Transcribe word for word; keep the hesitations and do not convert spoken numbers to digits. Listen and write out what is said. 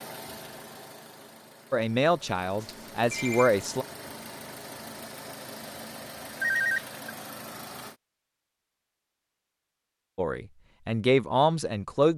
For a male child, as he were a sl- glory, and gave alms and clothed